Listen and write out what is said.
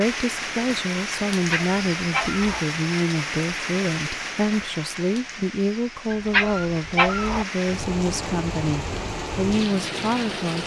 great displeasure, someone demanded of the eagle the name of their truant. Anxiously, the eagle called the roll of all the birds in his company. When he was horrified